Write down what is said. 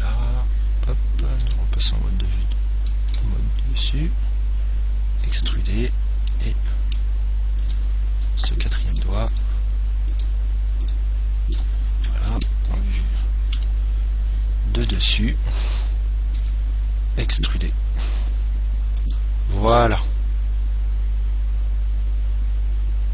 là, hop, on repasse en mode de vue, en mode dessus, extruder, et ce quatrième doigt, voilà, en vue de dessus, extruder, voilà.